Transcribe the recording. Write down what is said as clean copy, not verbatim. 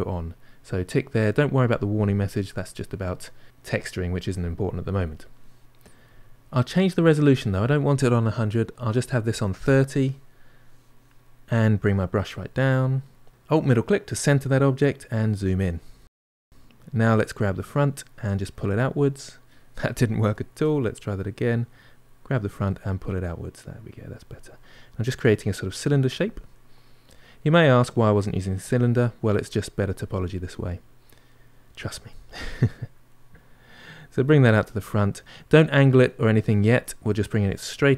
on. So tick there. Don't worry about the warning message, that's just about texturing, which isn't important at the moment. I'll change the resolution though. I don't want it on 100. I'll just have this on 30 and bring my brush right down. Alt middle click to center that object and zoom in. Now let's grab the front and just pull it outwards. That didn't work at all. Let's try that again. Grab the front and pull it outwards. There we go, that's better. I'm just creating a sort of cylinder shape. You may ask why I wasn't using cylinder. Well, it's just better topology this way. Trust me. So bring that out to the front. Don't angle it or anything yet. We're just bringing it straight